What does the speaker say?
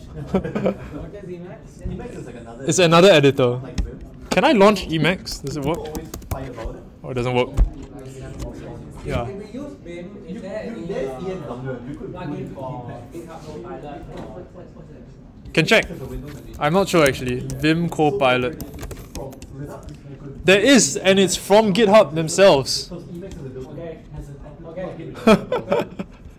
Emacs is like another. It's another editor. Can I launch Emacs? Does it work? Or it doesn't work? Yeah. We use BIM. Is there any plugin for GitHub Copilot? Can check. I'm not sure actually. Vim Copilot. There is, and it's from GitHub themselves.